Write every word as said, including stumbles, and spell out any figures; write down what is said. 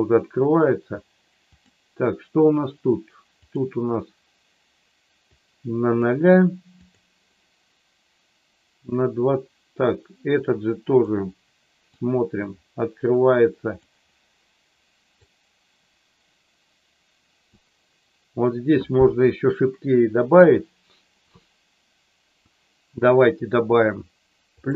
Вот открывается. Так, что у нас тут? Тут у нас на ноля. На два. Так, этот же тоже смотрим. Открывается. Вот здесь можно еще шипки добавить. Давайте добавим.